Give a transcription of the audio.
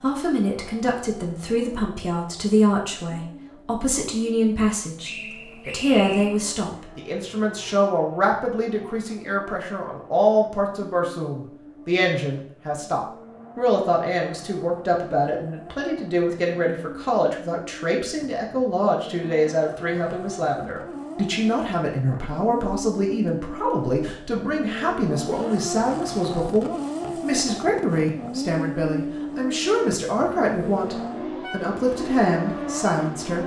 Half a minute conducted them through the pump yard to the archway, opposite Union Passage, but here they would stop. The instruments show a rapidly decreasing air pressure on all parts of Barsoom. The engine has stopped. Marilla thought Anne was too worked up about it and had plenty to do with getting ready for college without traipsing to Echo Lodge 2 days out of 3 helping Miss Lavendar. Did she not have it in her power, possibly even probably, to bring happiness where only sadness was before? Mrs. Gregory, stammered Billy, I'm sure Mr. Arkwright would want... An uplifted hand silenced her.